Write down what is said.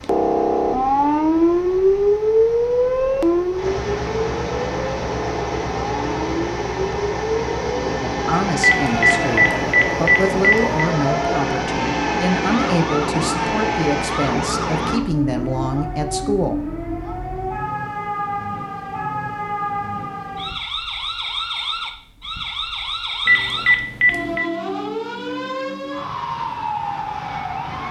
Honest industry, but with little or no property, and unable to support the expense of keeping them long at school.